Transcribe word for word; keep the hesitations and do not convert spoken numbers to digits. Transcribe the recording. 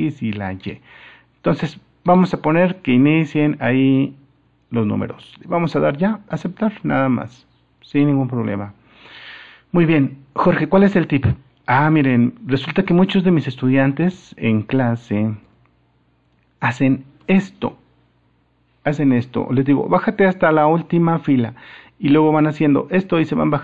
y la Y. Entonces vamos a poner que inicien ahí los números. Vamos a dar ya, aceptar, nada más, sin ningún problema. Muy bien, Jorge, ¿cuál es el tip? Ah, miren, resulta que muchos de mis estudiantes en clase hacen esto. Hacen esto. Les digo, bájate hasta la última fila. Y luego van haciendo esto y se van bajando.